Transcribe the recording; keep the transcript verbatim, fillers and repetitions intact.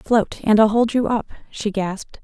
"Float, and I'll hold you up," she gasped.